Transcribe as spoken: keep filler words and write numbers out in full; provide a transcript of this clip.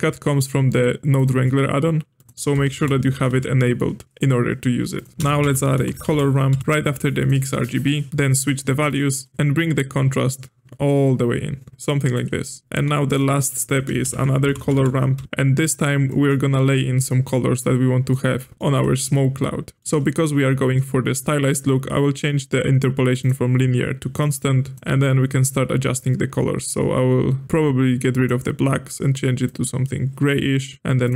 cut comes from the Node Wrangler add-on, so make sure that you have it enabled in order to use it. Now let's add a color ramp right after the mix R G B, then switch the values and bring the contrast all the way in, something like this. And now the last step is another color ramp, and this time we're gonna lay in some colors that we want to have on our smoke cloud. So because we are going for the stylized look, I will change the interpolation from linear to constant, and then we can start adjusting the colors. So I will probably get rid of the blacks and change it to something grayish, and then